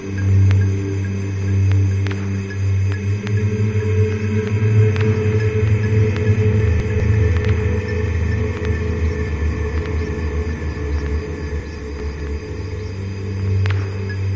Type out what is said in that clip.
(no speech)